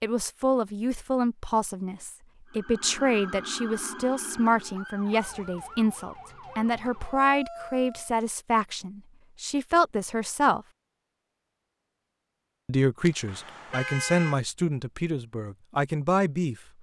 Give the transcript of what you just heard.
It was full of youthful impulsiveness. It betrayed that she was still smarting from yesterday's insult, and that her pride craved satisfaction. She felt this herself. Dear creatures, I can send my student to Petersburg. I can buy beef.